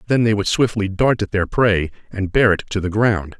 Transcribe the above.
Then they would swiftly dart at their prey and bear it to the ground.